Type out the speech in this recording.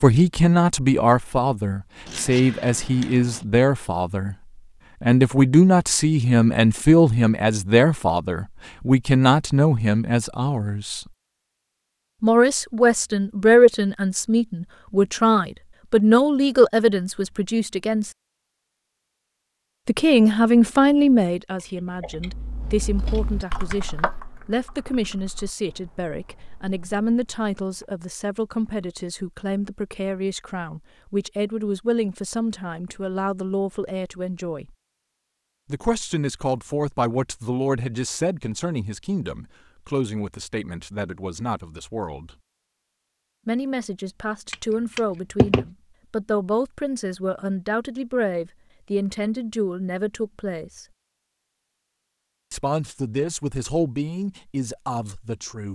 For he cannot be our Father, save as he is their Father. And if we do not see him and feel him as their Father, we cannot know him as ours. Morris, Weston, Brereton, and Smeaton were tried, but no legal evidence was produced against them. The king, having finally made, as he imagined, this important acquisition, left the commissioners to sit at Berwick and examine the titles of the several competitors who claimed the precarious crown, which Edward was willing for some time to allow the lawful heir to enjoy. The question is called forth by what the Lord had just said concerning his kingdom, closing with the statement that it was not of this world. Many messages passed to and fro between them, but though both princes were undoubtedly brave, the intended duel never took place. Response to this with his whole being is of the truth.